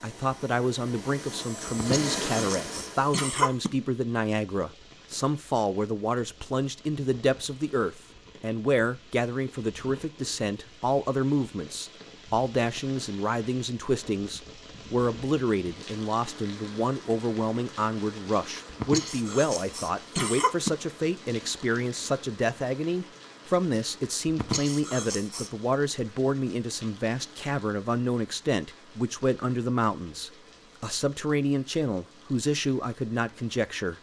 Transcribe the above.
I thought that I was on the brink of some tremendous cataract, 1,000 times deeper than Niagara. Some fall where the waters plunged into the depths of the earth, and where, gathering for the terrific descent, all other movements, all dashings and writhings and twistings, were obliterated and lost in the one overwhelming onward rush. Would it be well, I thought, to wait for such a fate and experience such a death agony? From this, it seemed plainly evident that the waters had borne me into some vast cavern of unknown extent, which went under the mountains, a subterranean channel whose issue I could not conjecture.